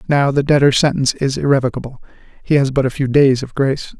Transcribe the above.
Now the debtor's sentence is irrevocable. He has but a few days of grace.